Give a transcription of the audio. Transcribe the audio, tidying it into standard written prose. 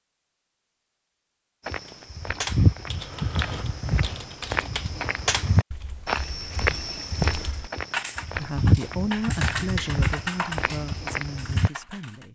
The owner and pleasure rewarding birds and members of his family.